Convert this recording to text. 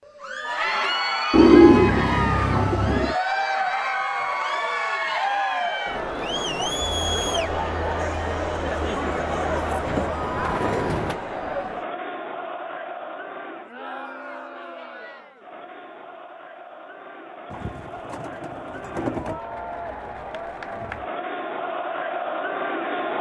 (no speech)